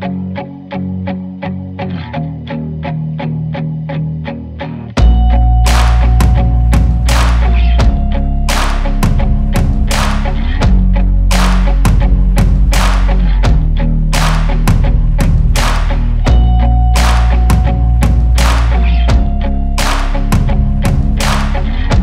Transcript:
(no speech)